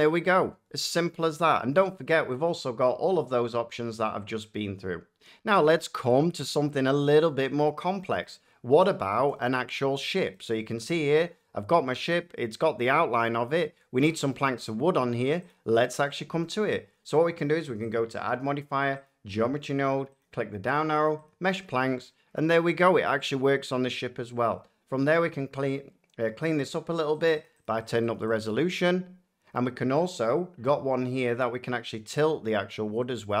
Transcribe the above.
There we go. As simple as that. And don't forget, we've also got all of those options that I've just been through. Now let's come to something a little bit more complex. What about an actual ship? So you can see here, I've got my ship. It's got the outline of it. We need some planks of wood on here. Let's actually come to it. So what we can do is we can go to Add Modifier, Geometry Node, click the down arrow, Mesh Planks, and there we go. It actually works on the ship as well. From there, we can clean this up a little bit by turning up the resolution. And we can also got one here that we can actually tilt the actual wood as well.